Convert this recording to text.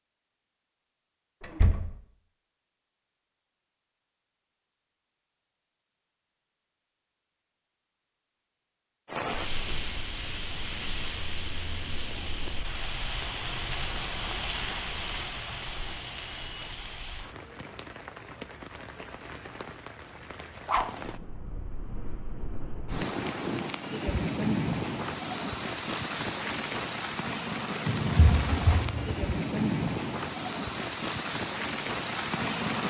(no speech)